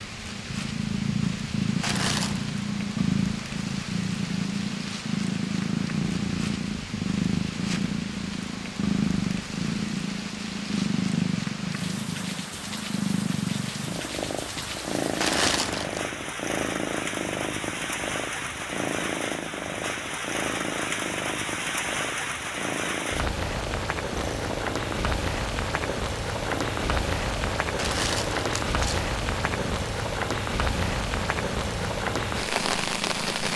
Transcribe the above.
(no speech)